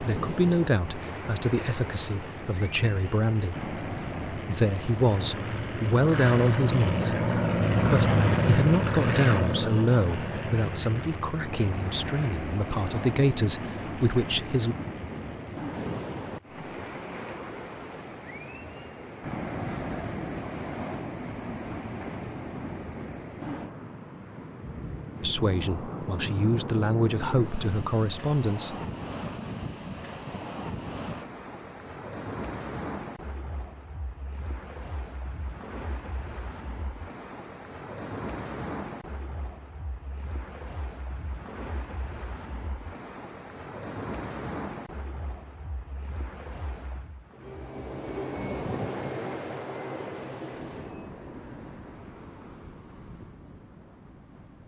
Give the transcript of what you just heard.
There could be no doubt as to the efficacy of the cherry brandy. There he was, well down on his knees. But he had not got down so low without some little cracking and straining on the part of the gaiters, with which his persuasion, while she used the language of hope to her correspondence,